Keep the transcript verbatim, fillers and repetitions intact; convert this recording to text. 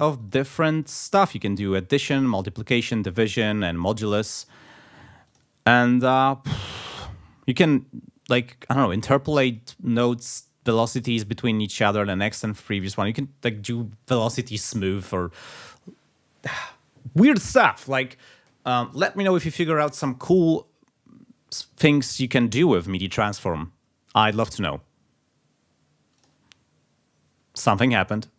of different stuff. You can do addition, multiplication, division, and modulus. And uh, you can, like, I don't know, interpolate nodes, velocities between each other, the next and previous one. You can, like, do velocity smooth or weird stuff. Like, um, let me know if you figure out some cool things you can do with MIDI transform. I'd love to know. Something happened.